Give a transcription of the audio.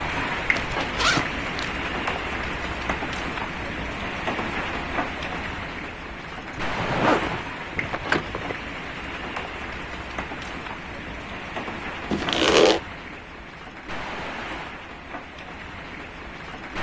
(no speech)